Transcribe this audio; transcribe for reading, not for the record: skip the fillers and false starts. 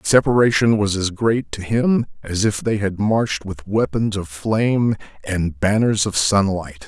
Separation was as great to him as if they had marched with weapons of flame and banners of sunlight.